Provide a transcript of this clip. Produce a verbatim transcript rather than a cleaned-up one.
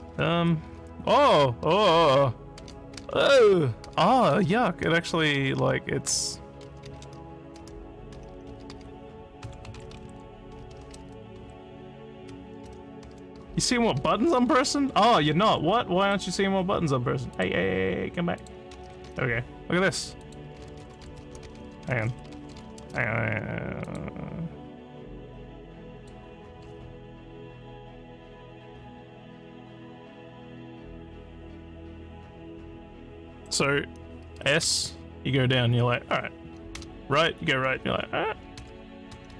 Um. Oh. Oh. Oh. Ah. Yuck. It actually like it's. You seeing what buttons I'm pressing? Oh, you're not. What? Why aren't you seeing what buttons I'm pressing? Hey, hey, hey, come back. Okay. Look at this. Hang on. Hang on. Hang on. So, S, you go down, you're like, alright. Right, you go right, you're like, alright.